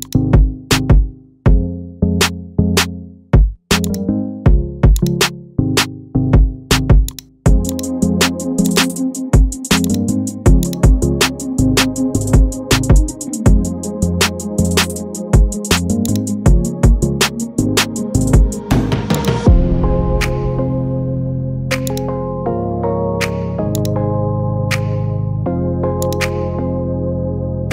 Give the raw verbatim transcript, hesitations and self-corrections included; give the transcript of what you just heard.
(no speech)